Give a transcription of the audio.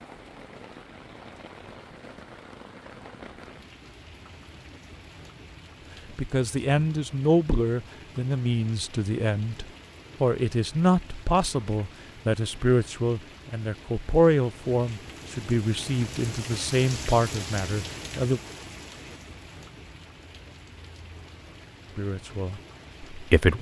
Because the end is nobler than the means to the end. For it is not possible that a spiritual and a corporeal form should be received into the same part of matter as the spiritual. If it